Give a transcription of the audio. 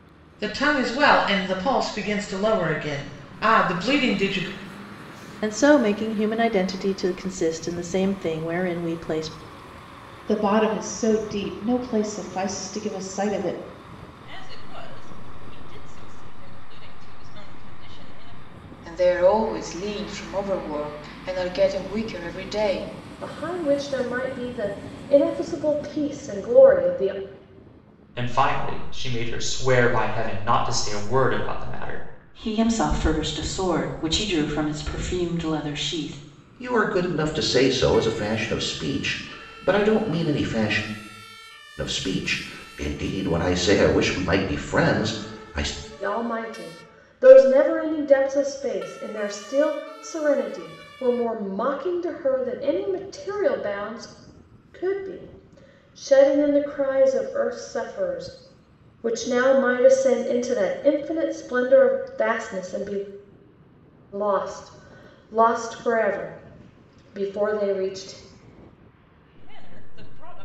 The tongue is well, and the pulse begins to lower again. Ah, the bleeding did you... And so making human identity to consist in the same thing wherein we place... The bottom is so deep, no place suffices to give a sight of it. As it was, he did succeed in alluding to his own condition and they're always lean from overwork, and are getting weaker every day. Behind which there might be the ineffaceable peace and glory of the... And finally, she made her swear by heaven not to say a word about the matter. He himself furbished a sword, which he drew from its perfumed leather sheath. You are good enough to say so as a fashion of speech, but I don't mean any fashion of speech. Indeed, when I say I wish we might be friends, The Almighty, those never-ending depths of space, in their still serenity, were more mocking to her than any material bounds could be, shedding in the cries of earth's sufferers, which now might ascend into that infinite splendor of vastness and be lost forever, before they reached